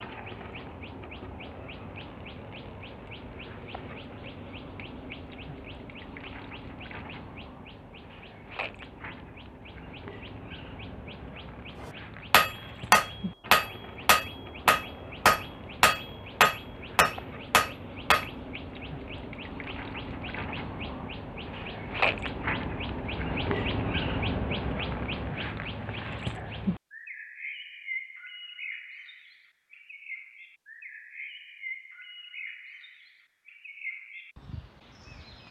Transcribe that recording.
(no speech)